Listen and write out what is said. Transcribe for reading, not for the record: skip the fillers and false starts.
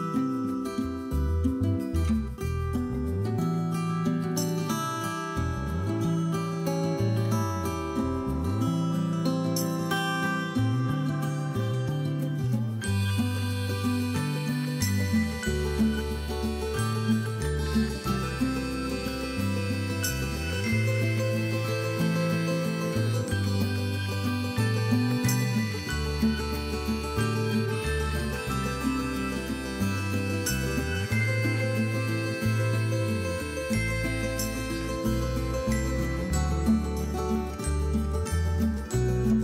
(no speech)